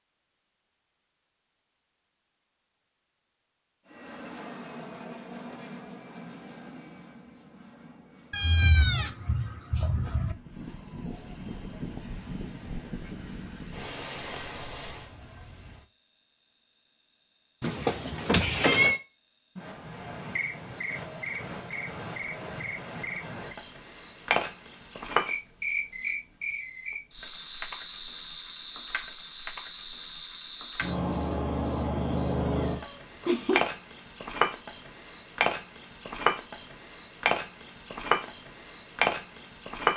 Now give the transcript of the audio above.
(no speech)